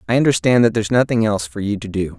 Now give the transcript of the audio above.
I understand that there's nothing else for you to do.